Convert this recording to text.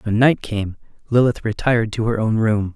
When night came, Lilith retired to her own room.